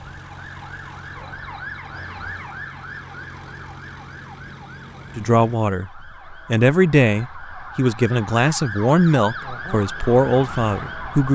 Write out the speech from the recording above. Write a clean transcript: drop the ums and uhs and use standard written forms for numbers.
to draw water, and every day he was given a glass of warm milk for his poor old father, who grew